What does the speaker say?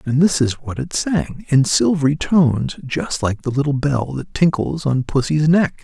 And this is what it sang, in silvery tones, just like the little bell that tinkles on Pussy's neck.